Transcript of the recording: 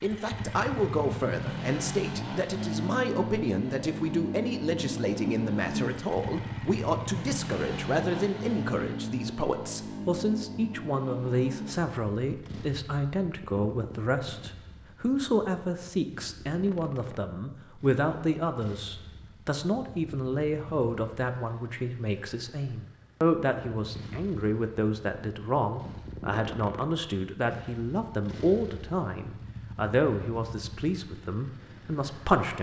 In fact, I will go further and state that it is my opinion that if we do any legislating in the matter at all, we ought to discourage rather than encourage these poets. Well, since each one of these severally is identical with the rest, whosoever seeks any one of them without the others does not even lay hold of that one which he makes his aim. So that he was angry with those that did wrong, I had not understood that he loved them all the time, although he was displeased with them, and must punish them